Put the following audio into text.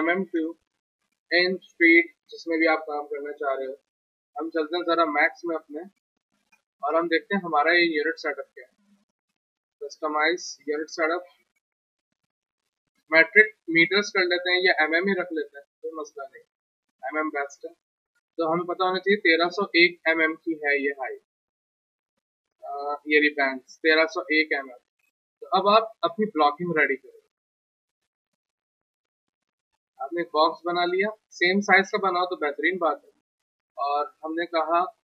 MM2 in speed जिसमें भी आप काम करना चाह रहे हो। हम चलते हैं ज़रा मैक्स में अपने और हम देखते हैं हमारा ये यूनिट सेटअप क्या है। Customise unit setup, matric metres कर लेते हैं या MM ही रख लेते हैं, कोई मसला नहीं, MM बेस्ट है। तो हमें पता होना चाहिए 1301 mm की है ये हाइट, ये रिबैंड्स 1301 mm। तो अब आप अपनी ब्लॉकिंग रेडी करें। आपने बॉक्स बना लिया, सेम साइज का बनाओ तो बेहतरीन बात है। और हमने कहा